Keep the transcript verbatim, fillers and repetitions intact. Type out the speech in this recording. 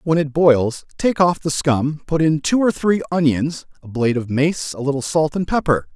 When it boils, take off the scum, put in two or three onions, a blade of mace, a little salt and pepper.